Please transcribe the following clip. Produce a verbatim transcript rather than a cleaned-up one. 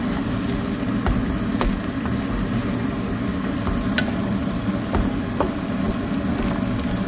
(no speech)